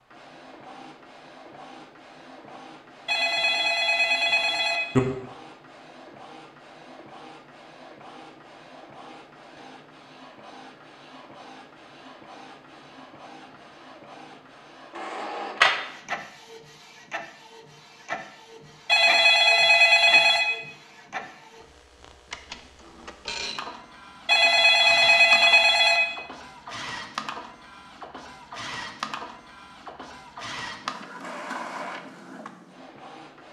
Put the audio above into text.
(no speech)